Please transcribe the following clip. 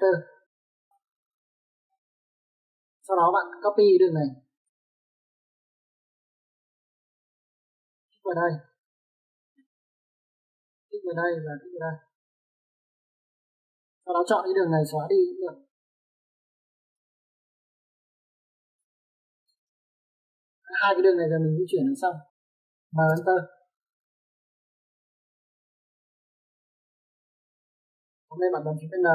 Sau đó bạn copy đường này vào đây, kích vào đây và kích vào đây. Sau đó chọn cái đường này xóa đi cũng được. Hai cái đường này giờ mình di chuyển được xong. Và enter. Hôm nay bạn bấm phím N.